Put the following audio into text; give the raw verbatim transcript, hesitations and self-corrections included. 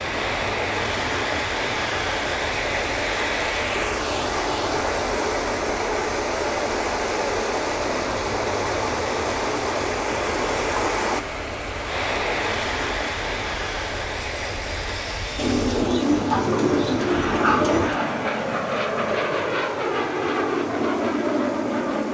(no speech)